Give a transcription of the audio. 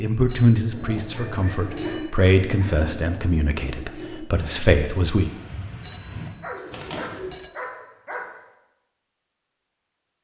importuned his priests for comfort, prayed, confessed, and communicated, but his faith was weak.